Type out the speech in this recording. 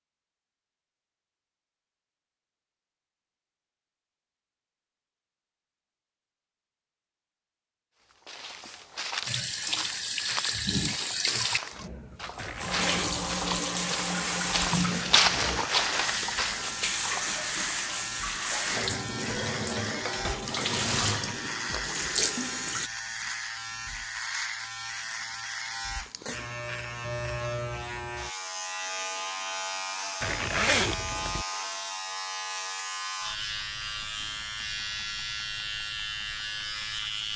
(no speech)